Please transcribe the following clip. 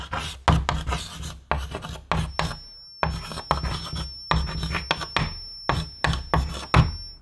(no speech)